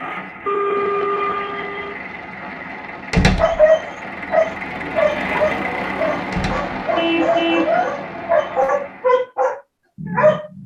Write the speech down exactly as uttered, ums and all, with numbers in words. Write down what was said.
(no speech)